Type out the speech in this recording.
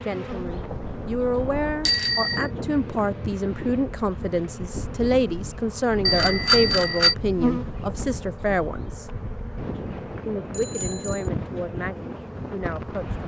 Gentlemen, you are aware or apt to impart these imprudent confidences to ladies concerning their unfavourable opinion of sister fair ones, whom with wicked enjoyment toward Maggie, who now approached